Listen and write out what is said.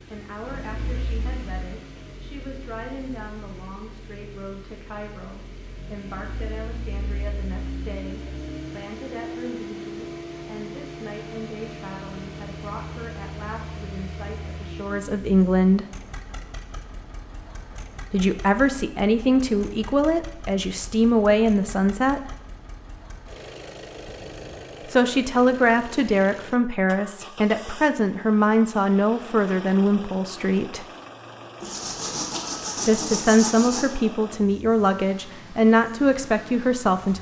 An hour after she had read it, she was driving down the long straight road to Cairo, embarked at Alexandria the next day, landed at Brindisi, and this night and day traveling had brought her at last within sight of the shores of England. Did you ever see anything to equal it as you steam away in the sunset? So she telegraphed to Derek from Paris, and at present her mind saw no further than Wimpole Street. Just to send some of her people to meet your luggage, and not to expect you herself until